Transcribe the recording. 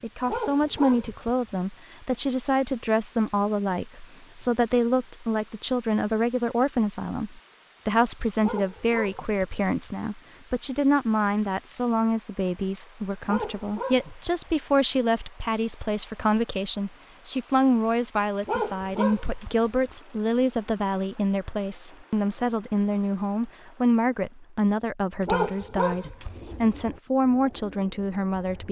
It cost so much money to clothe them that she decided to dress them all alike, so that they looked like the children of a regular orphan asylum. The house presented a very queer appearance now, but she did not mind that so long as the babies were comfortable. Yet just before she left Patty's place for convocation, she flung Roy's violets aside and put Gilbert's lilies of the valley in their place. Them settled in their new home when Margaret, another of her daughters, died, and sent 4 more children to her mother to be